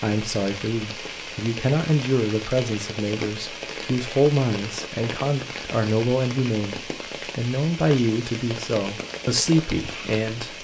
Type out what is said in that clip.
I am sorry for you, if you cannot endure the presence of neighbours whose whole minds and conduct are noble and humane, and known by you to be so. A sleepy and